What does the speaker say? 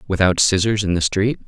Without scissors in the street?